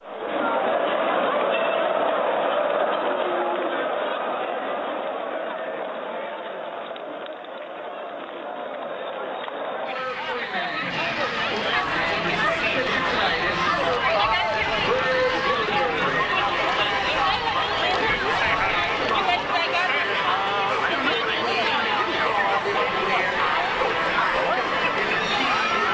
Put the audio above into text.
(no speech)